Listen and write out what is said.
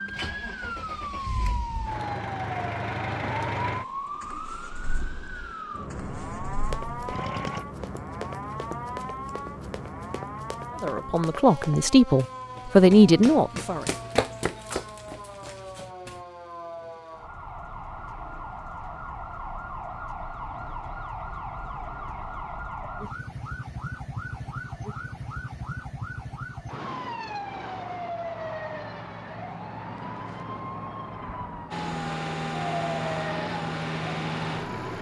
Upon the clock in the steeple, for they needed not furry.